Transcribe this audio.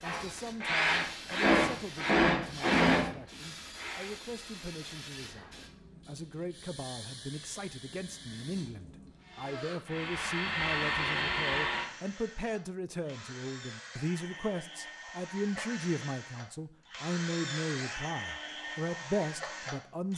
After some time, having settled the ground to my satisfaction, I requested permission to resign, as a great cabal had been excited against me in England. I therefore received my letters of recall and prepared to return to Oldham. To these requests, at the entreaty of my counsel, I made no reply, or at best but